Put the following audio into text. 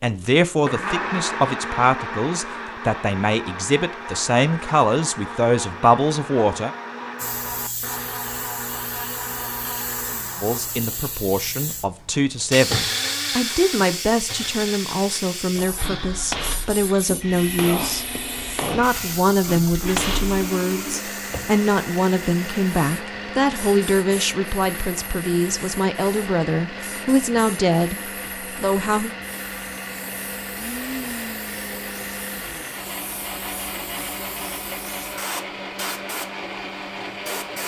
and therefore the thickness of its particles, that they may exhibit the same colours with those of bubbles of water, in the proportion of 2 to 7. I did my best to turn them also from their purpose, but it was of no use. Not one of them would listen to my words, and not one of them came back. That holy dervish, replied Prince Perviz, was my elder brother, who is now dead, though how...